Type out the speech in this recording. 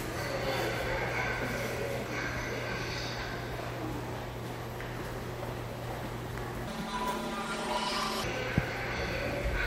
(no speech)